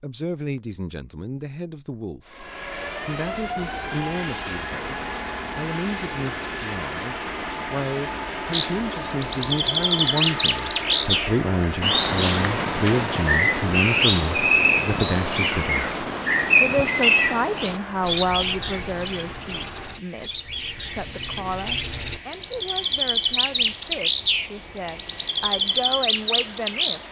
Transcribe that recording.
Observe, ladies and gentlemen, the head of the wolf. Combativeness enormously developed, alimentiveness large, while conscientiousness is entirely wanting. Take 3 oranges, alone, free of jam, to 1 vermouth, with a dash of bitters. It is surprising how well you preserve your teeth, miss, said the caller. And he was very proud and stiff, he said. I'd go and wake them if